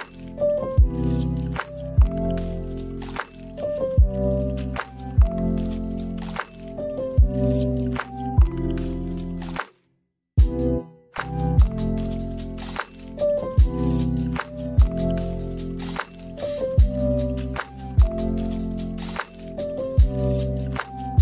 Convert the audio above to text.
(no speech)